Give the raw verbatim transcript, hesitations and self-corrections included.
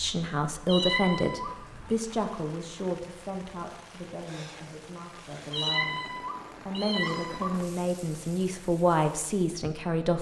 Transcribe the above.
House ill-defended. This jackal was sure to scent out the game for his master, the lion, and many were the comely maidens and youthful wives seized and carried off